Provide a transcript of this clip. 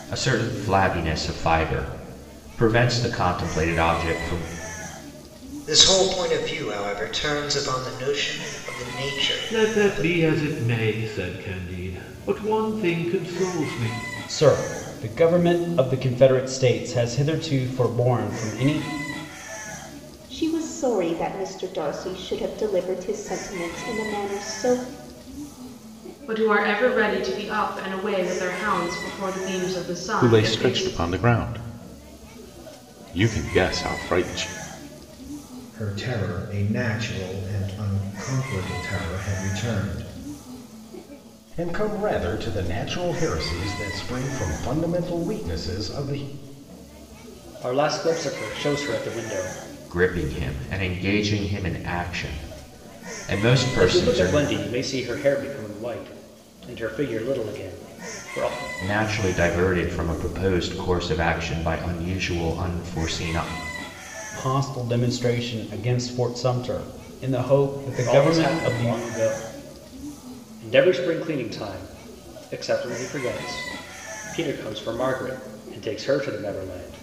A certain flabbiness of fiber prevents the contemplated object from... This whole point of view, however, turns upon the notion of the nature... Let that be as it may, said Candide, but one thing consoles me. Sir, the government of the Confederate States has hitherto forborne from any... She was sorry that Mr. Darcy should have delivered his sentiments in a manner so... But who are ever ready to be up and away with their hounds before the beams of the sun... Who lay stretched upon the ground. You can guess how frightened she... Her terror, a natural and unconquerable terror, had returned. And come rather to the natural heresies that spring from fundamental weaknesses of the... Our last glimpse of her shows her at the window. Gripping him and engaging him in action. And most persons if you look at Wendy, you may see her hair becoming white, and her figure little again. Naturally diverted from a proposed course of action by unusual, unforeseen... hostile demonstration against Fort Sumter, in the hope that the government of the... long ago. And every spring cleaning time, except when he forgets, Peter comes for Margaret and takes her to the Neverland.